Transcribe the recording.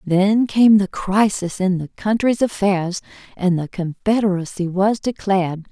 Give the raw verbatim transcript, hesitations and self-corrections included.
Then came the crisis in the country's affairs, and the Confederacy was declared.